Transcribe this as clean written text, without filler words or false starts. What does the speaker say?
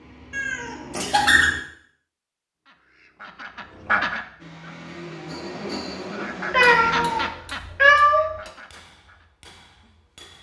(no speech)